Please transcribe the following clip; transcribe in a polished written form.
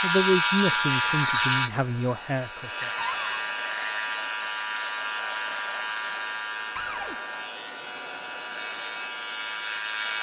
but there is nothing comforting in having your hair cut off.